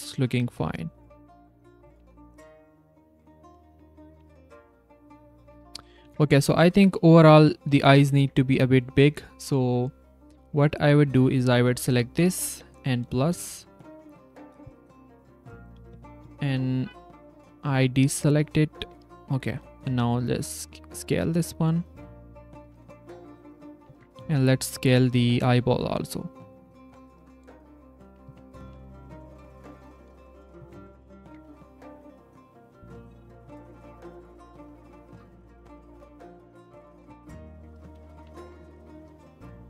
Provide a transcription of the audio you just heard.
It's looking fine. Okay, so I think overall the eyes need to be a bit big. So what I would do is I would select this and plus, and I deselect it. Okay, and now let's scale this one, and let's scale the eyeball also.